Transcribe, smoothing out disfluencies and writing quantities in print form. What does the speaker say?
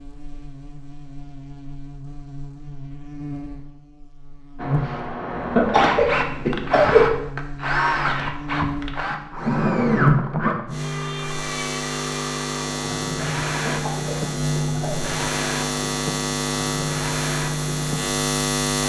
(no speech)